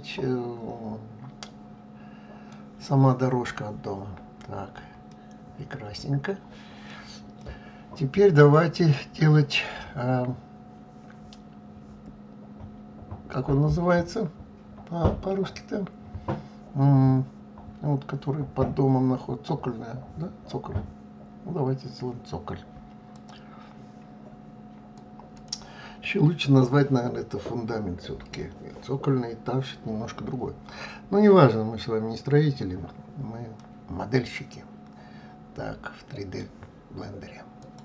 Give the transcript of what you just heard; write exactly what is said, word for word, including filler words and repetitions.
Сама дорожка от дома. Так, прекрасненько. Теперь давайте делать, э, как он называется по-русски-то? М-м, вот, который под домом находится, цокольная, да? Цоколь. Ну, давайте сделаем цоколь. Еще лучше назвать, наверное, это фундамент все-таки. Цокольный этаж — немножко другой. Но не важно, мы с вами не строители, мы модельщики. Так, в три дэ блендере.